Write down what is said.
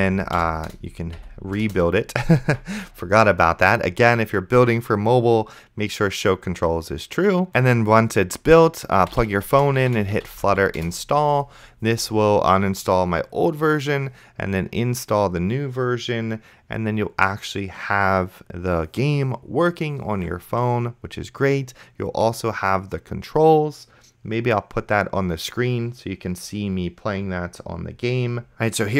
And you can rebuild it. Forgot about that. Again, if you're building for mobile, make sure show controls is true. And then once it's built, plug your phone in and hit Flutter install. This will uninstall my old version and then install the new version. And then you'll actually have the game working on your phone, which is great. You'll also have the controls. Maybe I'll put that on the screen so you can see me playing that on the game. All right, so here